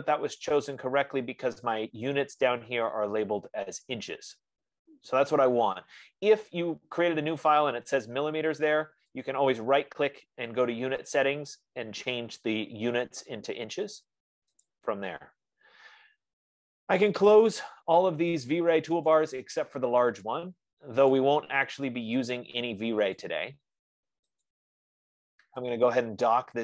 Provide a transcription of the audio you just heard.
that was chosen correctly because my units down here are labeled as inches. So that's what I want. If you created a new file and it says millimeters there, you can always right click and go to unit settings and change the units into inches from there. I can close all of these V-Ray toolbars except for the large one, though we won't actually be using any V-Ray today. I'm going to go ahead and dock this